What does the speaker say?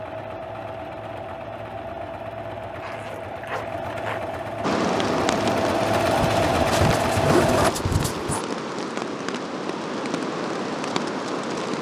(no speech)